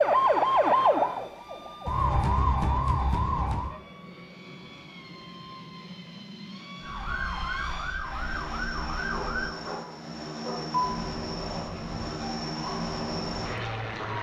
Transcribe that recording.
(no speech)